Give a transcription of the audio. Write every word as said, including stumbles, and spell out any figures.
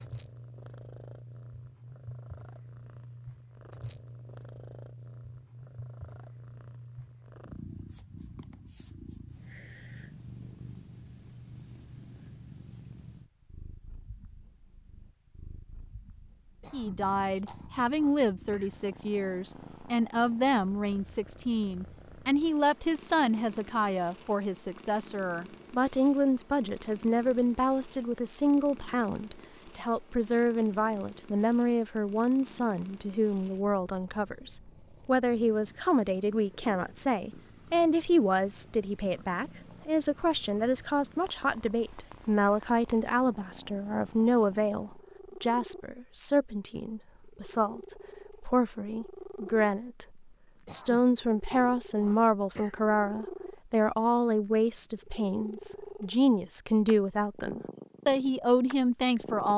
He died, having lived thirty-six years, and of them reigned sixteen, and he left his son Hezekiah for his successor. But England's budget has never been ballasted with a single pound to help preserve inviolate the memory of her one son to whom the world uncovers. Whether he was accommodated we cannot say, and if he was, did he pay it back, is a question that has caused much hot debate. Malachite and alabaster are of no avail. Jasper, serpentine, basalt, porphyry, granite, stones from Paros and marble from Carrara, they are all a waste of pains. Genius can do without them. That he owed him thanks for all